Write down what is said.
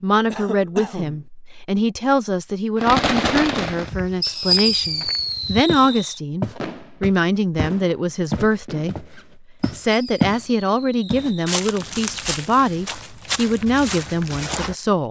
Monica read with him, and he tells us that he would often turn to her for an explanation. Then Augustine, reminding them that it was his birthday, said that as he had already given them a little feast for the body, he would now give them one for the soul.